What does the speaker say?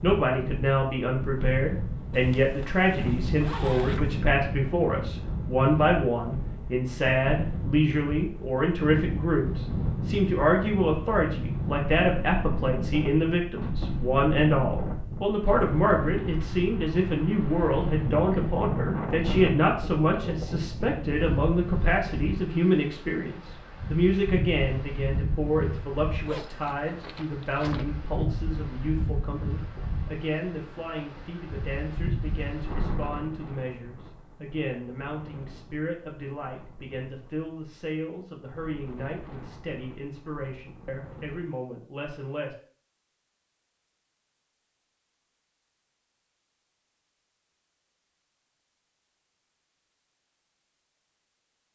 Nobody could now be unprepared, and yet the tragedies henceforward which passed before us, one by one, in sad, leisurely, or in terrific groups, seemed to argue authority like that of apoplexy in the victims, one and all. On the part of Margaret it seemed as if a new world had dawned upon her that she had not so much as suspected among the capacities of human experience. The music again began to pour its voluptuous tides through the bounding pulses of the youthful company. Again the flying feet of the dancers began to respond to the measures. Again the mounting spirit of delight began to fill the sails of the hurrying night with steady inspiration. Every moment less and less